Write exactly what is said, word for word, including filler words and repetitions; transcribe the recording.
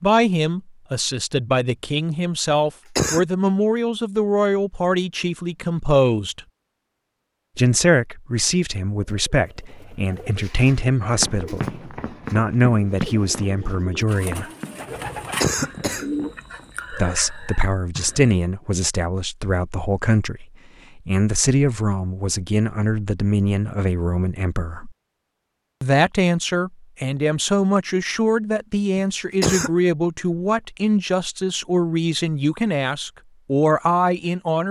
By him, assisted by the king himself, were the memorials of the royal party chiefly composed. Genseric received him with respect and entertained him hospitably, not knowing that he was the Emperor Majorian. Thus, the power of Justinian was established throughout the whole country, and the city of Rome was again under the dominion of a Roman emperor. That answer, and am so much assured that the answer is agreeable to what injustice or reason you can ask, or I in honor